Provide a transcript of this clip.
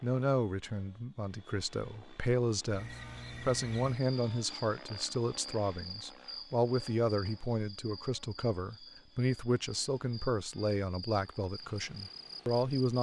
"No, no," returned Monte Cristo, pale as death, pressing one hand on his heart to still its throbbings, while with the other he pointed to a crystal cover, beneath which a silken purse lay on a black velvet cushion. For all he was not